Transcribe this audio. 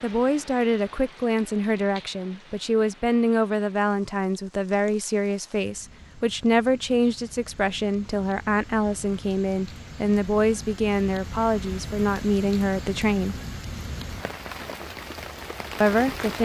The boys darted a quick glance in her direction, but she was bending over the valentines with a very serious face, which never changed its expression till her Aunt Allison came in, and the boys began their apologies for not meeting her at the train. However, the